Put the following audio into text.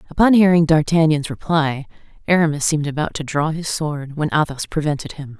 Upon hearing D'Artagnan's reply, Aramis seemed about to draw his sword when Athos prevented him.